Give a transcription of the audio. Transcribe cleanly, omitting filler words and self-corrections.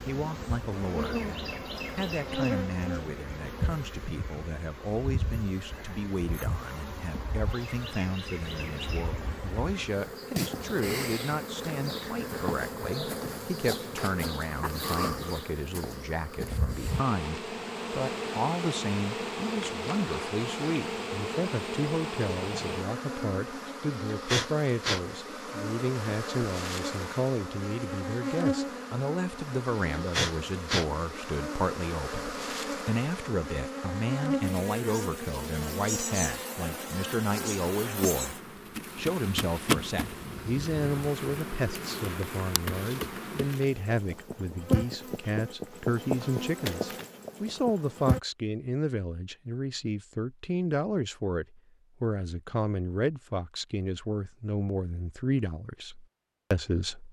He walked like a lord. Had that kind of manner with him that comes to people that have always been used to be waited on and have everything found for them in this world. Elisha, it is true, did not stand quite correctly. He kept turning around and trying to look at his little jacket from behind, but all the same, he was wonderfully sweet. In front of two hotels a block apart stood their proprietors, waving hats and eyes and calling to me to be their guest. On the left of the veranda there was a door stood partly open, and after a bit a man in a light overcoat and a white hat, like Mr. Knightley always wore, showed himself for a second. These animals were the pests of the farmyard and made havoc with the geese, cats, turkeys, and chickens. We sold the fox skin in the village and received $13 for it, whereas a common red fox skin is worth no more than $3.